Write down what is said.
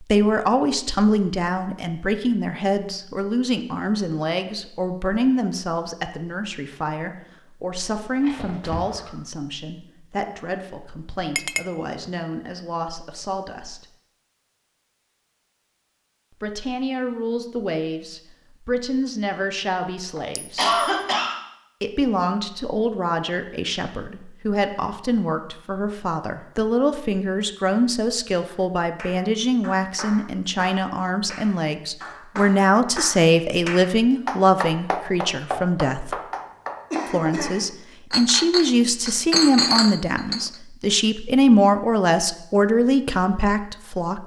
They were always tumbling down and breaking their heads, or losing arms and legs, or burning themselves at the nursery fire, or suffering from doll's consumption, that dreadful complaint otherwise known as loss of sawdust. Britannia rules the waves, Britons never shall be slaves. It belonged to old Roger, a shepherd, who had often worked for her father. The little fingers, grown so skillful by bandaging waxen and china arms and legs, were now to save a living, loving creature from death. Florence's, and she was used to seeing them on the downs, the sheep in a more or less orderly, compact flock